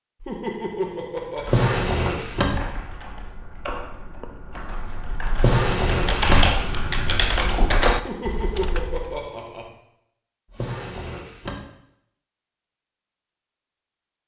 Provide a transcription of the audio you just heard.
(no speech)